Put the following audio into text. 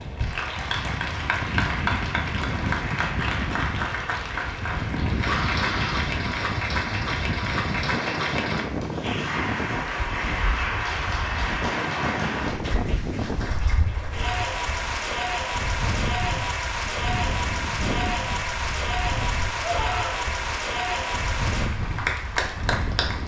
(no speech)